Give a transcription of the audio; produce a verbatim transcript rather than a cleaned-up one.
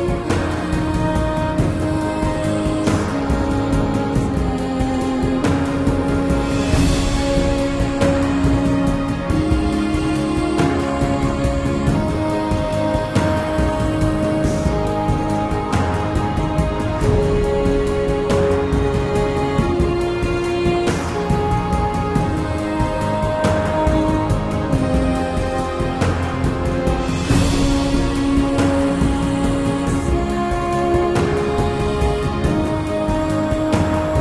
(no speech)